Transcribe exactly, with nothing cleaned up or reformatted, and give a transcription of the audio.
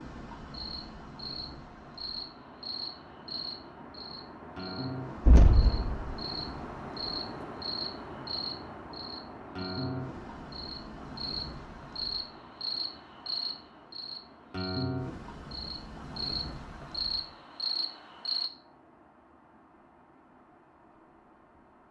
(no speech)